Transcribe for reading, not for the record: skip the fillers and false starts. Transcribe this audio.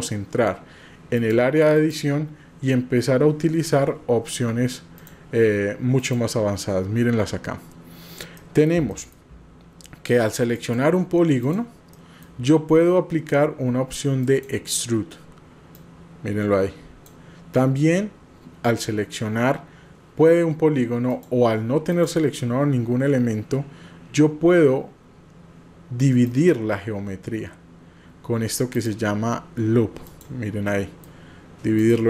entrar en el área de edición y empezar a utilizar opciones mucho más avanzadas. Mírenlas acá. Tenemos que al seleccionar un polígono yo puedo aplicar una opción de extrude. Mírenlo ahí. También al seleccionar un polígono o al no tener seleccionado ningún elemento, yo puedo dividir la geometría con esto que se llama loop. Miren ahí, dividirlo